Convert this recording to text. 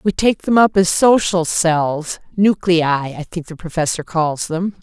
We take them up as social cells, nuclei, I think the professor calls them.